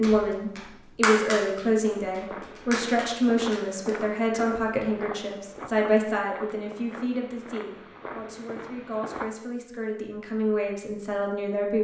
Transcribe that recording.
The woman, it was early closing day, were stretched motionless with their heads on pocket handkerchiefs, side by side within a few feet of the sea, while 2 or 3 gulls gracefully skirted the incoming waves and settled near their booths.